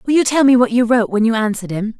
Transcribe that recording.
Will you tell me what you wrote when you answered him?